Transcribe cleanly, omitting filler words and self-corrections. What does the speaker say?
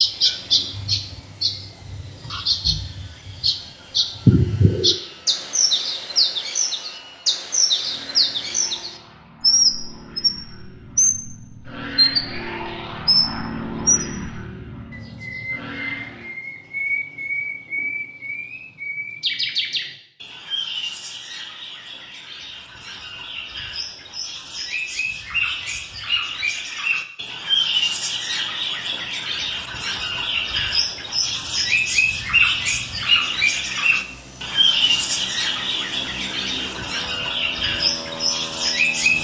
(no speech)